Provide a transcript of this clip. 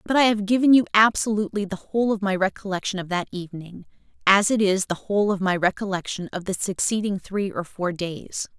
but I have given you absolutely the whole of my recollection of that evening, as it is the whole of my recollection of the succeeding 3 or 4 days.